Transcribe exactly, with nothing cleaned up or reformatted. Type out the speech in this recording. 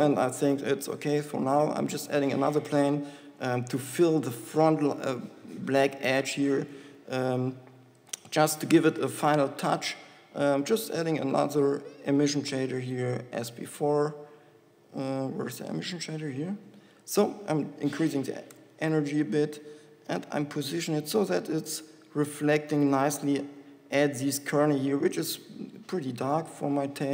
And I think it's okay for now. I'm just adding another plane um, to fill the frontal uh, black edge here, um, just to give it a final touch. Um, just adding another emission shader here as before. Uh, where's the emission shader here? So I'm increasing the energy a bit, and I'm positioning it so that it's reflecting nicely at this corner here, which is pretty dark for my tape.